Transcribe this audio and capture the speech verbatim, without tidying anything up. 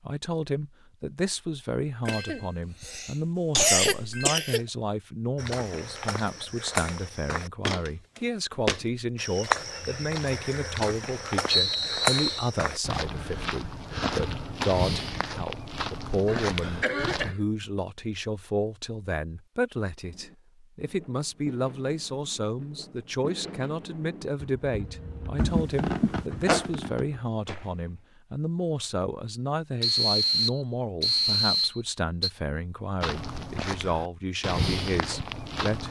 I told him that this was very hard upon him, and the more so as neither his life nor morals perhaps would stand a fair inquiry. He has qualities, in short, that may make him a tolerable creature on the other side of fifty. But God help the poor woman to whose lot he shall fall till then. But let it. If it must be Lovelace or Solmes, the choice cannot admit of debate. I told him that this was very hard upon him, and the more so as neither his life nor morals perhaps would stand a fair inquiry. It is resolved you shall be his. Let